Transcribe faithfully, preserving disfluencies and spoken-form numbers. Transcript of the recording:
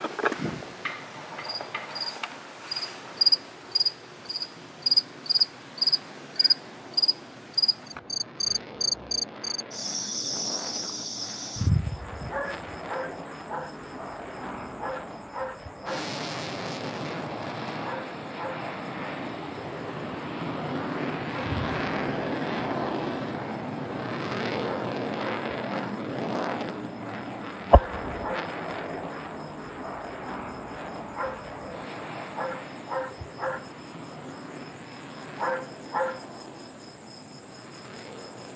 (no speech)